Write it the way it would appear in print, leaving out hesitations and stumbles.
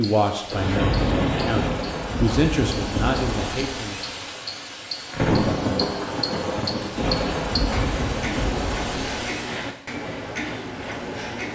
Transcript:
watched by men from North County, whose interest was not in the hatefulness of